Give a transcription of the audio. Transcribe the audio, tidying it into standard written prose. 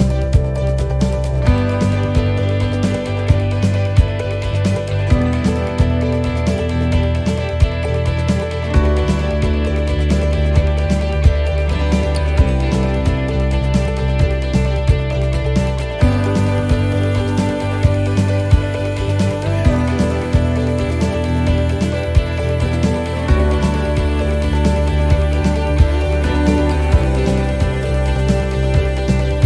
(no speech)